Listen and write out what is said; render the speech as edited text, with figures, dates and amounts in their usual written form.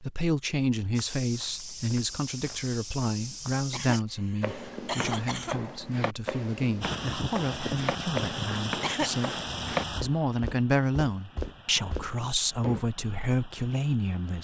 The pale change in his face, and his contradictory reply, roused doubts in me which I had hoped never to feel again. The horror of having killed that man, so, is more than I can bear alone. I shall cross over to Herculaneum,